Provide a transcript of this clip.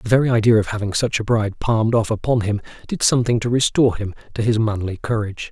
The very idea of having such a bride palmed off upon him did something to restore him to his manly courage.